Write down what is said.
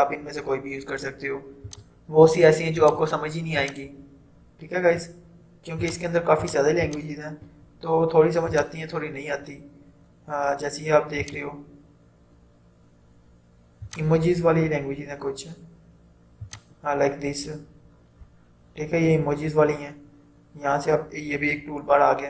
आप इनमें से कोई भी यूज़ कर सकते हो। वो सी ऐसी हैं जो आपको समझ ही नहीं आएंगी, ठीक है गाइस, क्योंकि इसके अंदर काफ़ी ज़्यादा लैंग्वेजेस हैं, तो थोड़ी समझ आती हैं, थोड़ी नहीं आती। जैसे ये आप देख रहे हो इमोजीज वाली लैंग्वेजेस हैं कुछ, लाइक दिस, ठीक है, ये इमोजीज वाली हैं। यहाँ से आप ये भी एक टूल बार आ गया,